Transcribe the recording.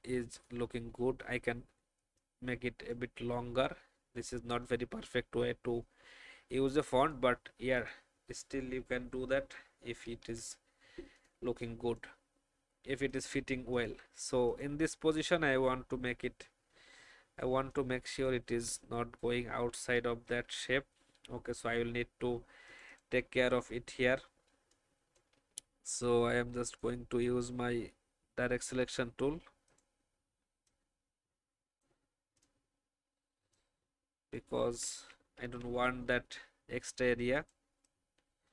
is looking good. I can make it a bit longer. This is not very perfect way to use a font, but yeah, still you can do that if it is looking good, if it is fitting well. So in this position I want to make sure it is not going outside of that shape. Okay, so I will need to take care of it here. So I am just going to use my direct selection tool, because I don't want that extra area.